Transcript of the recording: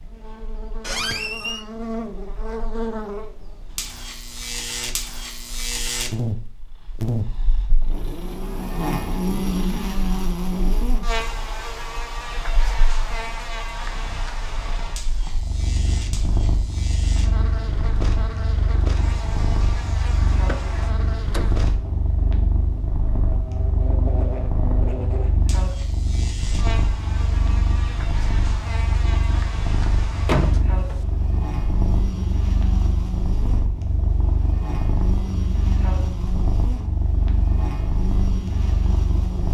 (no speech)